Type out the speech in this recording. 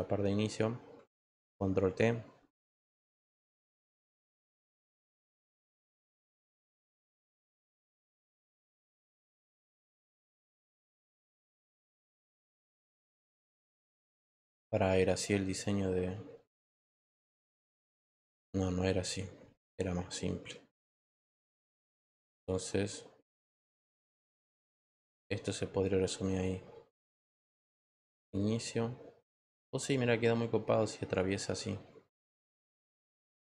la parte de inicio, control T. Para era así el diseño de... No era así, era más simple. Entonces, esto se podría resumir ahí. Inicio. Oh sí, mira, queda muy copado si atraviesa así.